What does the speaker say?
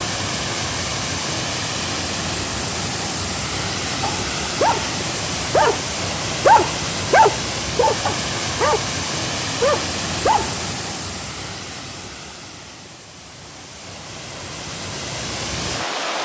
(no speech)